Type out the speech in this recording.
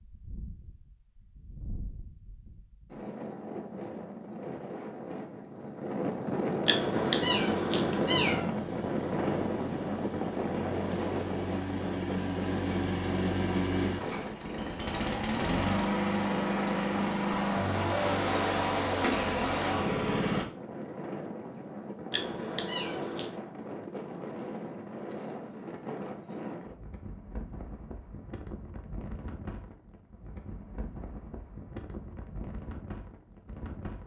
(no speech)